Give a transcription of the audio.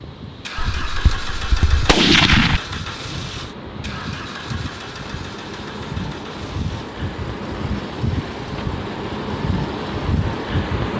(no speech)